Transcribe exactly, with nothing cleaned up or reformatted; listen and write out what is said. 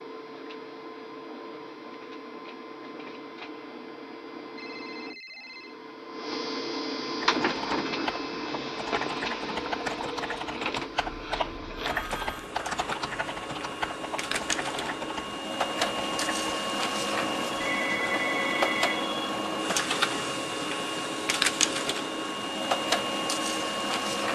(no speech)